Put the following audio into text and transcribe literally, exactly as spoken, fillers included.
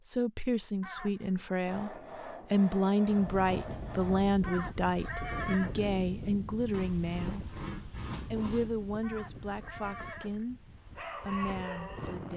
So piercing sweet and frail, and blinding bright the land was dight in gay and glittering mail, and with a wondrous black fox skin a man slid down.